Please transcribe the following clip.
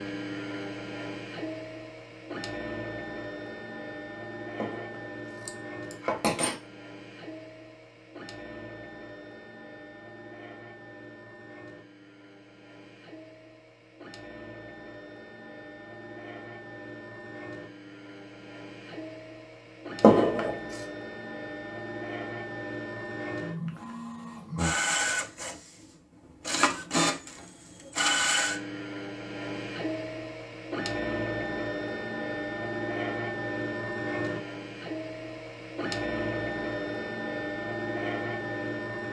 (no speech)